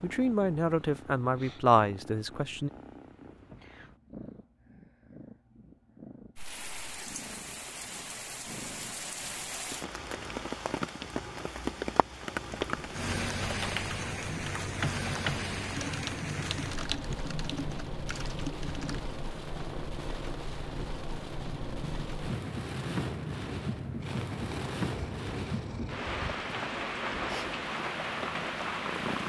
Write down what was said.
between my narrative and my replies to his question.